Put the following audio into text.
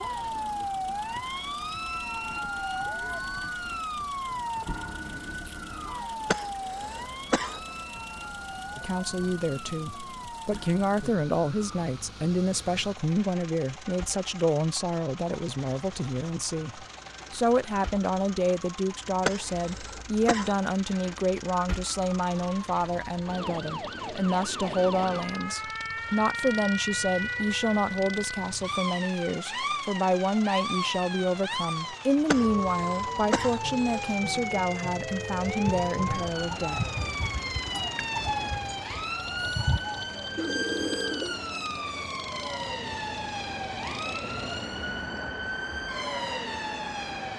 Counsel you there too. But King Arthur and all his knights, and in especial Queen Guinevere, made such dole and sorrow that it was marvel to hear and see. So it happened on a day the duke's daughter said, Ye have done unto me great wrong to slay mine own father and my brother, and thus to hold our lands. Not for then, she said, ye shall not hold this castle for many years, for by one night ye shall be overcome. In the meanwhile, by fortune there came Sir Galahad, and found him there in peril of death.